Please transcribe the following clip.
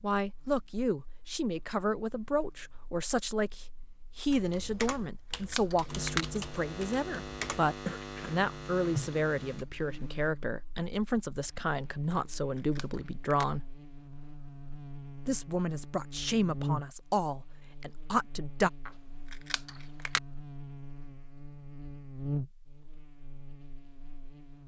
Why, look you, she may cover it with a brooch, or such like heathenish adornment, and so walk the streets as brave as ever." But in that early severity of the Puritan character, an inference of this kind could not so indubitably be drawn. "This woman has brought shame upon us all, and ought to die."